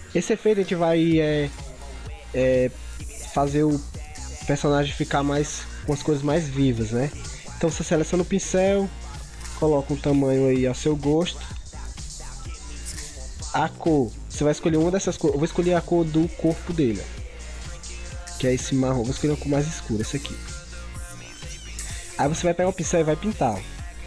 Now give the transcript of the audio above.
Esse efeito a gente vai fazer o personagem ficar mais com as coisas mais vivas, né? Então você seleciona o pincel, coloca um tamanho aí ao seu gosto. A cor, você vai escolher uma dessas cores. Eu vou escolher a cor do corpo dele, que é esse marrom. Vou escolher uma cor mais escura, essa aqui. Aí você vai pegar o pincel e vai pintar.